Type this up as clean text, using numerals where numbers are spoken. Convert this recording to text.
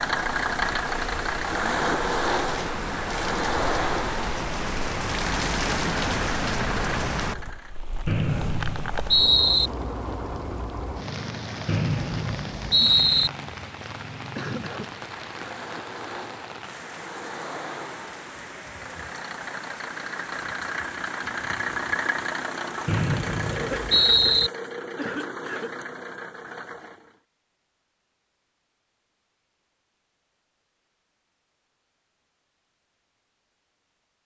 (no speech)